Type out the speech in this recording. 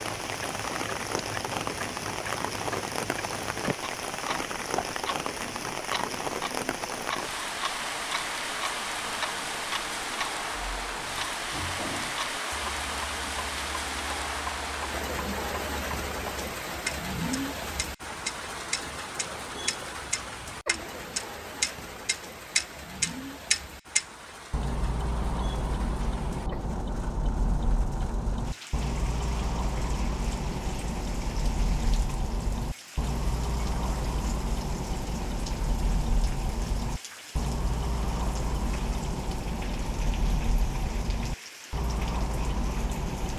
(no speech)